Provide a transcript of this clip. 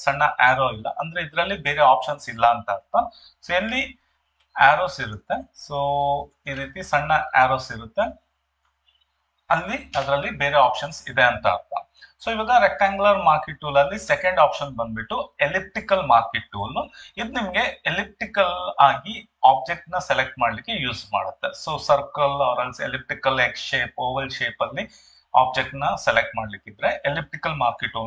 ಸಣ್ಣ ಆರೋ ಇಲ್ಲ ಅಂದ್ರೆ ಇದರಲ್ಲಿ ಬೇರೆ ಆಪ್ಷನ್ಸ್ ಇಲ್ಲ ಅಂತ ಅರ್ಥ. ಸೊ ಎಲ್ಲಿ ಆರೋಸ್ ಇರುತ್ತೆ, ಸೊ ಈ ರೀತಿ ಸಣ್ಣ ಆರೋಸ್ ಇರುತ್ತೆ, ಅಲ್ಲಿ ಅದರಲ್ಲಿ ಬೇರೆ ಆಪ್ಷನ್ಸ್ ಇದೆ ಅಂತ ಅರ್ಥ. ಸೊ ಇವಾಗ ರೆಕ್ಟಾಂಗ್ಯುಲರ್ ಮಾರ್ಕೆಟ್ ಟೂಲ್ ಅಲ್ಲಿ ಸೆಕೆಂಡ್ ಆಪ್ಷನ್ ಬಂದ್ಬಿಟ್ಟು ಎಲಿಪ್ಟಿಕಲ್ ಮಾರ್ಕೆಟ್ ಟೂಲ್. ಇದು ನಿಮ್ಗೆ ಎಲಿಪ್ಟಿಕಲ್ ಆಗಿ ಆಬ್ಜೆಕ್ಟ್ ನ ಸೆಲೆಕ್ಟ್ ಮಾಡ್ಲಿಕ್ಕೆ ಯೂಸ್ ಮಾಡುತ್ತೆ. So circle R elliptical, X shape, Oval shape ಅಲ್ಲಿ ಆಬ್ಜೆಕ್ಟ್ ನ ಸೆಲೆಕ್ಟ್ ಮಾಡ್ಲಿಕ್ಕಿದ್ರೆ ಎಲಿಪ್ಟಿಕಲ್ ಮಾರ್ಕೆಟ್ ಟೂಲ್